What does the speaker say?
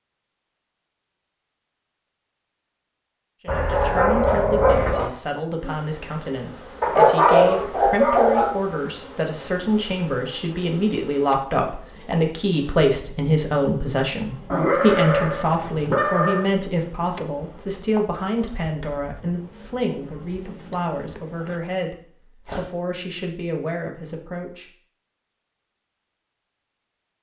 A determined malignancy settled upon his countenance, as he gave peremptory orders that a certain chamber should be immediately locked up, and the key placed in his own possession. He entered softly, for he meant, if possible, to steal behind Pandora and fling the wreath of flowers over her head, before she should be aware of his approach.